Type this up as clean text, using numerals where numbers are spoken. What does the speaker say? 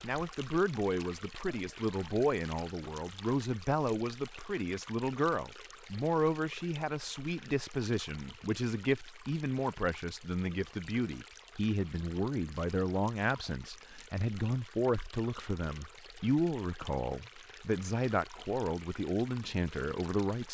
Now if the bird boy was the prettiest little boy in all the world, Rosabella was the prettiest little girl. Moreover, she had a sweet disposition, which is a gift even more precious than the gift of beauty. He had been worried by their long absence, and had gone forth to look for them. You will recall that Zidoc quarrelled with the old enchanter over the right